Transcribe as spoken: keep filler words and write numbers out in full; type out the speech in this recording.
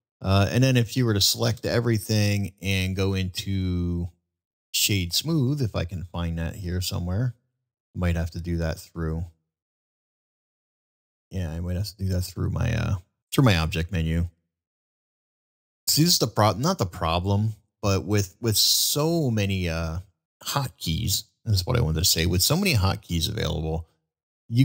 Uh, and then if you were to select everything and go into Shade Smooth, if I can find that here somewhere, might have to do that through. Yeah, I might have to do that through my uh, through my object menu. See, this is the problem, not the problem, but with with so many uh, hotkeys, this is what I wanted to say. With so many hotkeys available,